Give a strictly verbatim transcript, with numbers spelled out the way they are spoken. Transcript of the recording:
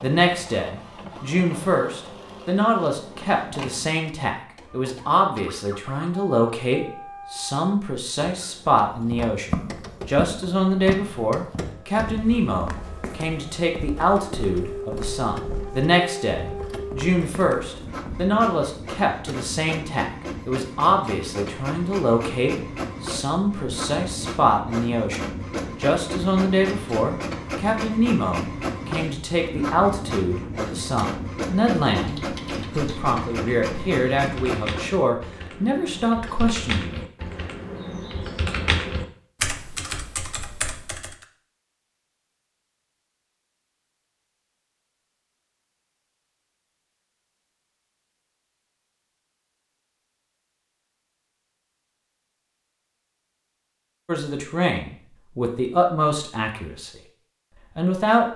The next day, June first, the Nautilus kept to the same tack. It was obviously trying to locate some precise spot in the ocean. Just as on the day before, Captain Nemo came to take the altitude of the sun. The next day, June first, the Nautilus kept to the same tack. It was obviously trying to locate some precise spot in the ocean. Just as on the day before, Captain Nemo came to take the altitude of the sun. Ned Land, who promptly reappeared after we hugged shore, never stopped questioning me. Of the terrain with the utmost accuracy, and without